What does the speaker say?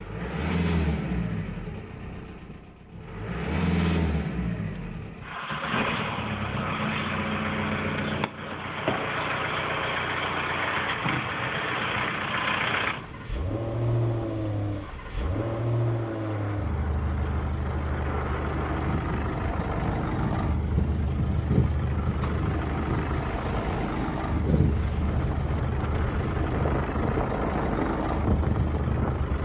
(no speech)